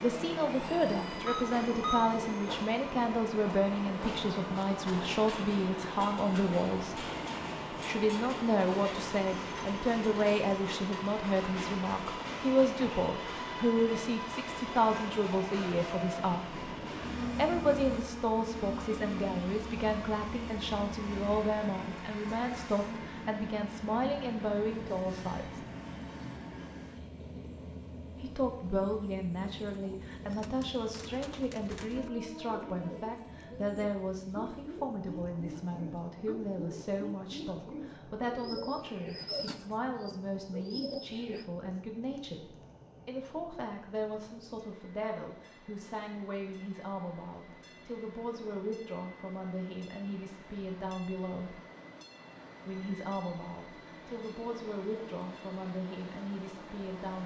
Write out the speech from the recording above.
The scene of the third act represented a palace in which many candles were burning and pictures of knights with short beards hung on the walls. She did not know what to say, and turned away as if she had not heard his remark. He was Duport, who received 60,000 rubles a year for this art. Everybody in the stalls, boxes, and galleries began clapping and shouting with all their might, and the man stopped and began smiling and bowing to all sides. He talked boldly and naturally, and Natásha was strangely and agreeably struck by the fact that there was nothing formidable in this man about whom there was so much talk, but that on the contrary his smile was most naive, cheerful, and good-natured. In the fourth act there was some sort of a devil who sang waving his arm about, till the boards were withdrawn from under him and he disappeared down below.